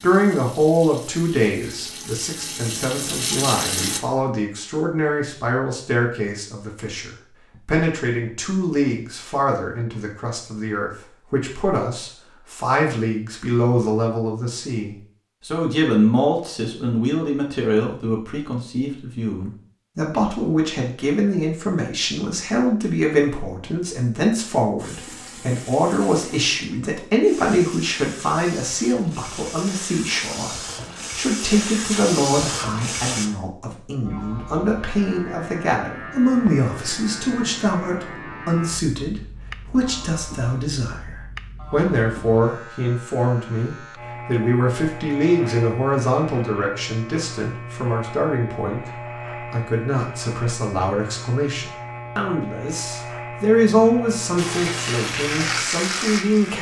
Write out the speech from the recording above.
During the whole of 2 days, the 6th and 7th of July, we followed the extraordinary spiral staircase of the fissure, penetrating 2 leagues farther into the crust of the earth, which put us 5 leagues below the level of the sea. So Gibbon molds this unwieldy material to a preconceived view. The bottle which had given the information was held to be of importance, and thenceforward an order was issued that anybody who should find a sealed bottle on the seashore should take it to the Lord High Admiral of England under pain of the gallows. Among the offices to which thou art unsuited, which dost thou desire? When therefore he informed me that we were 50 leagues in a horizontal direction distant from our starting point, I could not suppress a loud exclamation. Boundless, there is always something floating, something being